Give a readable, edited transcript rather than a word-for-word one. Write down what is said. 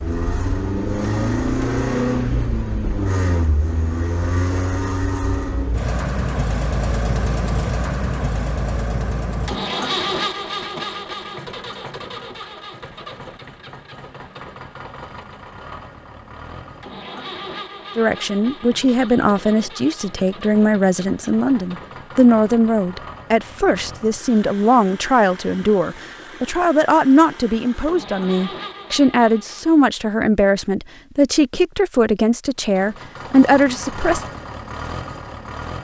direction which he had been oftenest used to take during my residence in London, the northern road. At first this seemed a long trial to endure, a trial that ought not to be imposed on me. Action added so much to her embarrassment that she kicked her foot against a chair and uttered a suppressed